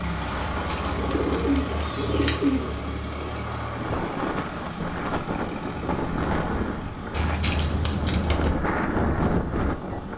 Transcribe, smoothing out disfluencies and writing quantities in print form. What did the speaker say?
(no speech)